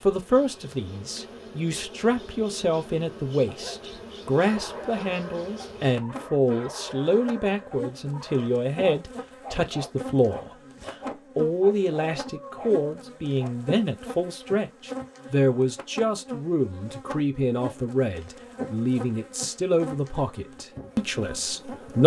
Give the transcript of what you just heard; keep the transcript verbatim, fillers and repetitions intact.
For the first of these, you strap yourself in at the waist, grasp the handles, and fall slowly backwards until your head touches the floor, all the elastic cords being then at full stretch. There was just room to creep in off the red, leaving it still over the pocket. Speechless,